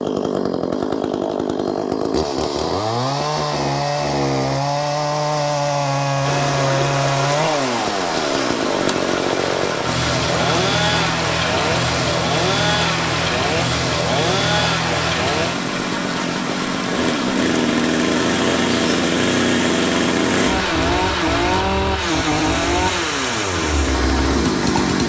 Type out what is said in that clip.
(no speech)